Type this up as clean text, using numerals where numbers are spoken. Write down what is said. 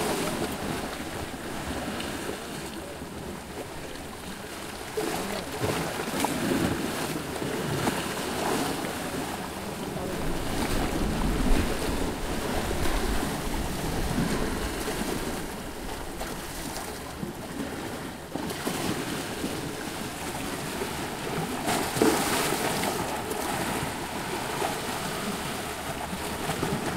(no speech)